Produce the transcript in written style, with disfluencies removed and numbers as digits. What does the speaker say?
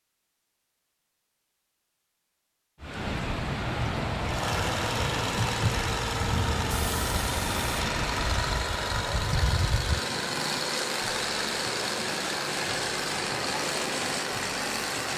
(no speech)